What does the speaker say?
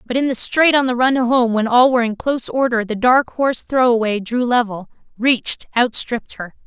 But in the straight on the run home, when all were in close order, the dark horse Throwaway drew level, reached, outstripped her.